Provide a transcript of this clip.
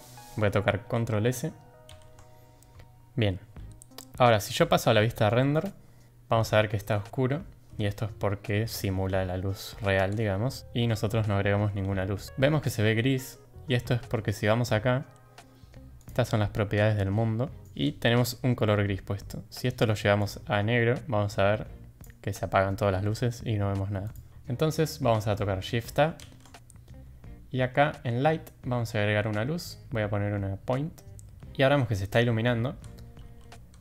Voy a tocar Control S. Bien. Ahora, si yo paso a la vista de render, vamos a ver que está oscuro. Y esto es porque simula la luz real, digamos. Y nosotros no agregamos ninguna luz. Vemos que se ve gris. Y esto es porque si vamos acá, estas son las propiedades del mundo. Y tenemos un color gris puesto. Si esto lo llevamos a negro, vamos a ver que se apagan todas las luces y no vemos nada. Entonces vamos a tocar Shift A. Y acá en Light vamos a agregar una luz. Voy a poner una Point. Y ahora vemos que se está iluminando.